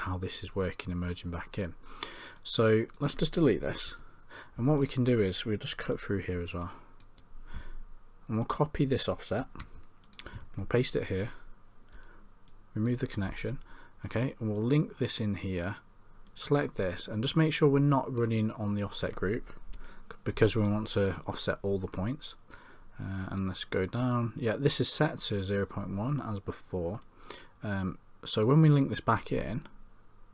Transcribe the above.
how this is working and merging back in. So let's just delete this, and what we can do is we'll just cut through here as well, and we'll copy this offset, we'll paste it here, remove the connection, okay, and we'll link this in here, select this, and just make sure we're not running on the offset group because we want to offset all the points. And let's go down. Yeah, this is set to 0.1 as before. So when we link this back in,